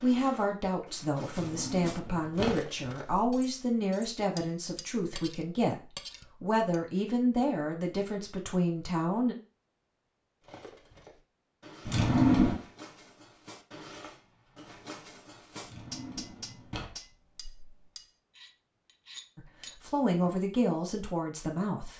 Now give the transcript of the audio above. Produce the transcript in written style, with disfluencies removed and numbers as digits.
We have our doubts, though, from the stamp upon literature, always the nearest evidence of truth we can get, whether, even there, the difference between town flowing over the gills and towards the mouth.